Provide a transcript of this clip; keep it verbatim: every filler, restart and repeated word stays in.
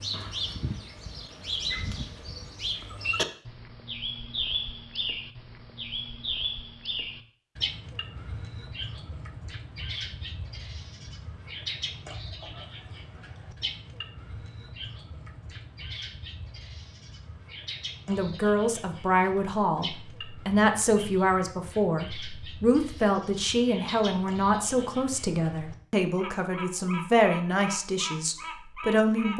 The girls of Briarwood Hall, and that so few hours before, Ruth felt that she and Helen were not so close together. Table covered with some very nice dishes, but only